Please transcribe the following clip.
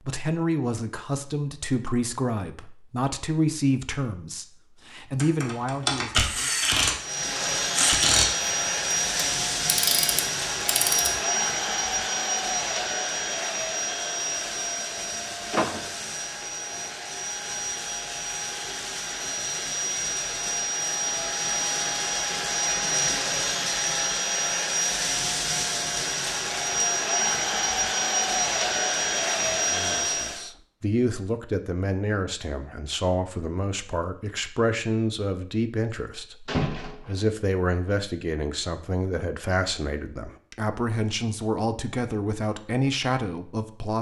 But Henry was accustomed to prescribe, not to receive terms, and even while he was... The youth looked at the men nearest him and saw, for the most part, expressions of deep interest, as if they were investigating something that had fascinated them. Apprehensions were altogether without any shadow of plausibility.